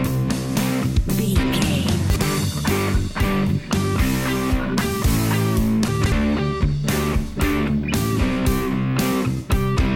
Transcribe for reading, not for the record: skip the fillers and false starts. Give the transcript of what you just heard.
(no speech)